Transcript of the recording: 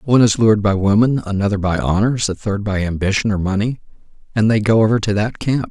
One is lured by women, another by honors, a third by ambition or money, and they go over to that camp.